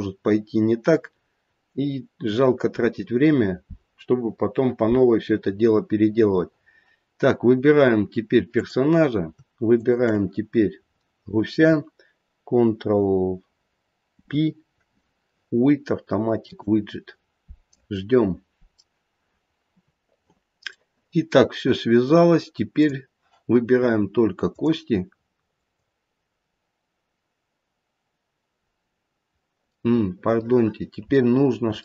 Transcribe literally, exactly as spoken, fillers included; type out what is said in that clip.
может пойти не так. И жалко тратить время, чтобы потом по новой все это дело переделывать. Так, выбираем теперь персонажа. Выбираем теперь гуся. контрол пи. With Automatic Widget. Ждем. Итак, все связалось. Теперь выбираем только кости. М, пардоньте, теперь нужно